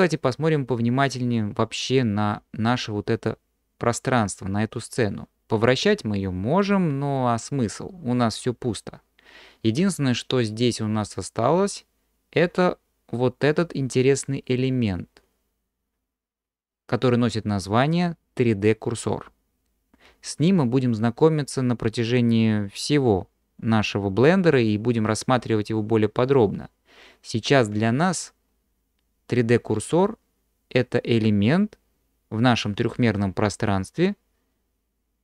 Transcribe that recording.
Давайте посмотрим повнимательнее вообще на наше вот это пространство, на эту сцену. Повращать мы ее можем, но а смысл? У нас все пусто. Единственное, что здесь у нас осталось, это вот этот интересный элемент, который носит название 3D-курсор. С ним мы будем знакомиться на протяжении всего нашего блендера и будем рассматривать его более подробно. Сейчас для нас 3D-курсор — это элемент в нашем трехмерном пространстве,